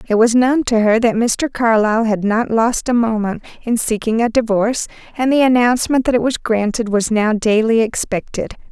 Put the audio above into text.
It was known to her that Mr. Carlyle had not lost a moment in seeking a divorce, and the announcement that it was granted was now daily expected.